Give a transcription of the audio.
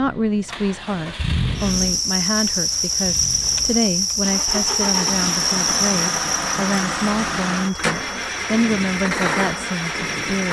Not really squeeze hard, only my hand hurts because today, when I pressed it on the ground beside the grave, I ran a small claw into it. Then remembrance of that seemed to be